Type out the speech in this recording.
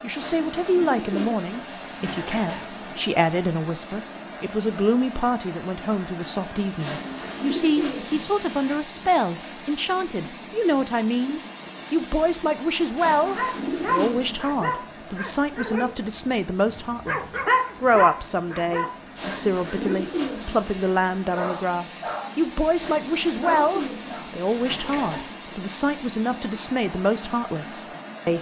You shall say whatever you like in the morning, if you can," she added in a whisper. It was a gloomy party that went home through the soft evening. "You see, he's sort of under a spell, enchanted, you know what I mean. You boys might wish as well." They all wished hard, for the sight was enough to dismay the most heartless. "Grow up some day," said Cyril bitterly, plumping the lamb down on the grass. "You boys might wish as well." They all wished hard, for the sight was enough to dismay the most heartless.